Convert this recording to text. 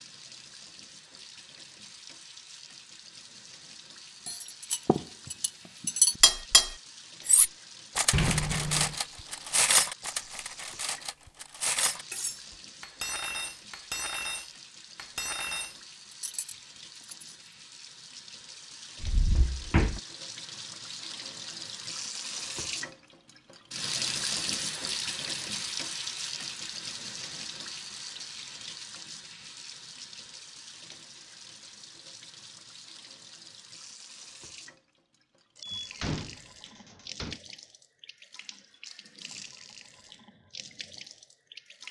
(no speech)